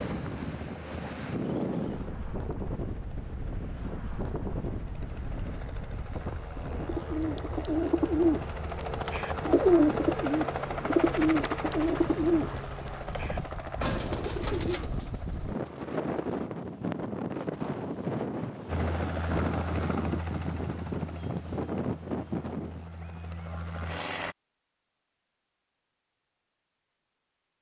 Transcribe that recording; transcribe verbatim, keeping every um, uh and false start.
(no speech)